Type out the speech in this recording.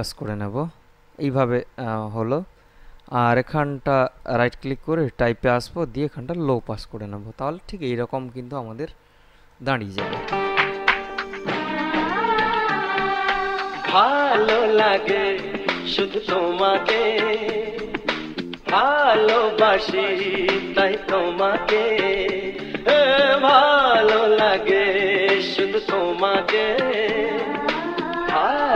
কাজ করে নেব এইভাবে হলো আর এখানটা রাইট ক্লিক করে টাইপে আসবো দিয়ে এখানটা লো পাস করে নেব তাহলে ঠিক এই রকম কিন্তু আমাদের দাঁড়িয়ে যাবে ভালো লাগে শুধু তোমাকে ভালোবাসি তাই তোমাকে ভালো লাগে শুধু তোমাকে